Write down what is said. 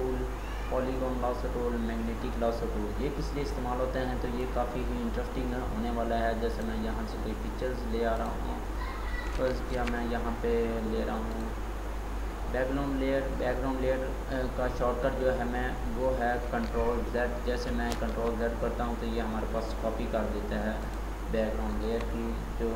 Polygon loss tool, magnetic loss tool, ये किस लिए इस्तेमाल होते हैं, तो ये काफ़ी इंटरेस्टिंग होने वाला है। जैसे मैं यहाँ से कोई पिक्चर्स ले आ रहा हूँ, फर्स्ट किया मैं यहाँ पे ले रहा हूँ बैकग्राउंड लेयर का शॉर्टकट जो है मैं वो है Ctrl+Z। जैसे मैं Ctrl+Z करता हूँ तो ये हमारे पास कॉपी कर देता है बैकग्राउंड लेयर की जो